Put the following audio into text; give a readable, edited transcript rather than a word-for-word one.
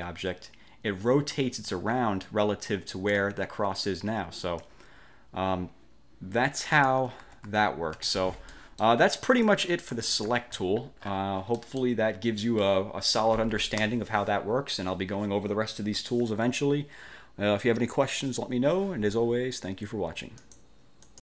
object, it rotates it around relative to where that cross is now. So that's how that works. So that's pretty much it for the select tool. Hopefully that gives you a solid understanding of how that works, and I'll be going over the rest of these tools eventually. If you have any questions, let me know, and as always, thank you for watching.